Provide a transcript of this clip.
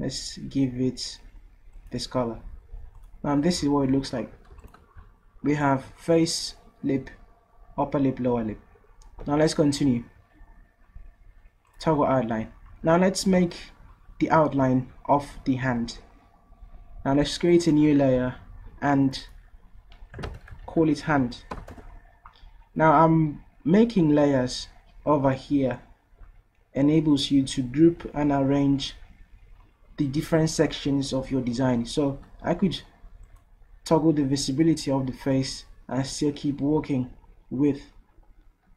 Let's give it this color. This is what it looks like. We have face, lip, upper lip, lower lip. Now let's continue. Toggle outline. Now let's make the outline of the hand. Now let's create a new layer and call it hand. Now I'm making layers over here. Enables you to group and arrange the different sections of your design. So I could toggle the visibility of the face and still keep working with